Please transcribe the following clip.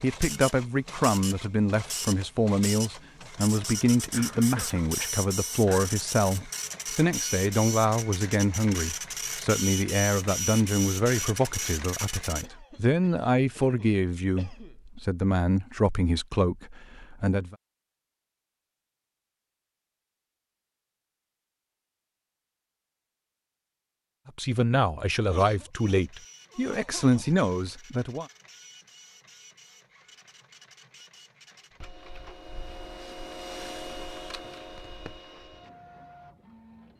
He had picked up every crumb that had been left from his former meals, and was beginning to eat the matting which covered the floor of his cell. The next day Danglars was again hungry. Certainly the air of that dungeon was very provocative of appetite. "Then I forgive you," said the man, dropping his cloak, and advanced. Perhaps even now I shall arrive too late. "Your Excellency knows that what..."